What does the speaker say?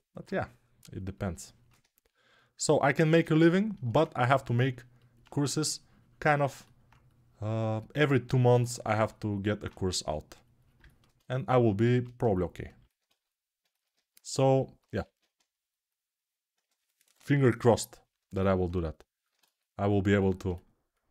But yeah, it depends. So I can make a living, but I have to make courses kind of every 2 months. I have to get a course out, and I will be probably okay. So yeah, finger crossed that I will do that. I will be able to